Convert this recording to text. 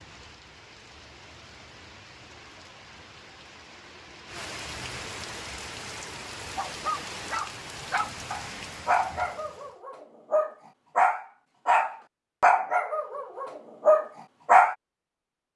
(no speech)